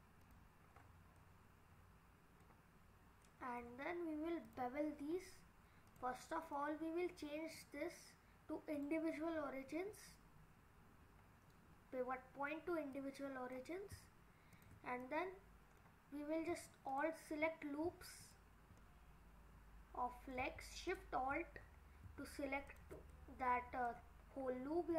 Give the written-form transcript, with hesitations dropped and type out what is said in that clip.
and then we will bevel these. First of all, we will change this to individual origins, pivot point to individual origins, and then we will just alt select loops of legs, shift alt to select that whole loop